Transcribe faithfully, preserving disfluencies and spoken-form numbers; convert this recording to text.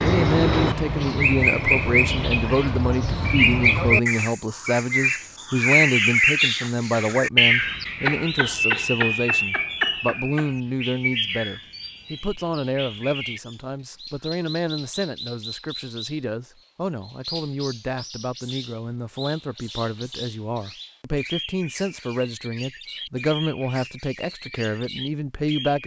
Many Americans take in the Indian appropriation and devoted the money to feeding and clothing the helpless savages whose land had been taken from them by the white man in the interests of civilization. But Balloon knew their needs better. "He puts on an air of levity sometimes, but there ain't a man in the Senate knows the Scriptures as he does." "Oh, no, I told him you were daft about the Negro and the philanthropy part of it, as you are. You pay fifteen cents for registering it. The government will have to take extra care of it, and even pay you back